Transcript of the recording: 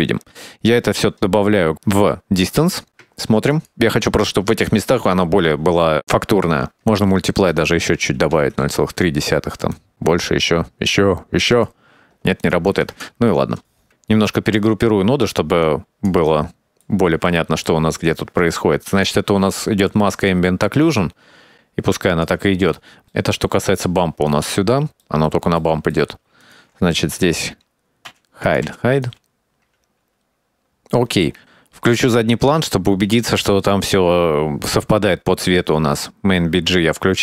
видим. Я это все добавляю в distance. Смотрим. Я хочу просто, чтобы в этих местах она более была фактурная. Можно multiply даже еще чуть добавить, 0,3 там. Больше еще. Нет, не работает. Ну и ладно. Немножко перегруппирую ноды, чтобы было более понятно, что у нас где тут происходит. Значит, это у нас идет маска Ambient Occlusion, и пускай она так и идет. Это что касается бампа у нас сюда, оно только на бамп идет. Значит, здесь hide. Окей. Включу задний план, чтобы убедиться, что там все совпадает по цвету у нас. Main BG я включил.